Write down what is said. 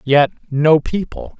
yet no people.